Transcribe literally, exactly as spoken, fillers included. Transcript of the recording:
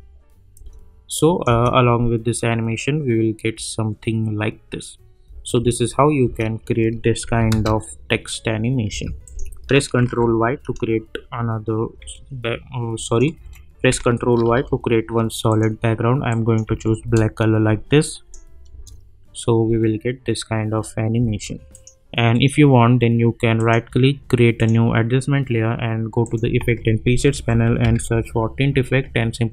So uh, along with this animation we will get something like this. So this is how you can create this kind of text animation. Press Ctrl Y to create another uh, sorry press Ctrl Y to create one solid background. I am going to choose black color like this. So we will get this kind of animation. And if you want, then you can right click, create a new adjustment layer and go to the effect and presets panel and search for tint effect and simply